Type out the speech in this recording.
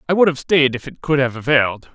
I would have stayed if it could have availed.